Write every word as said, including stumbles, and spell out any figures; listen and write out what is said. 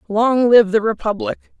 Long live the Republic!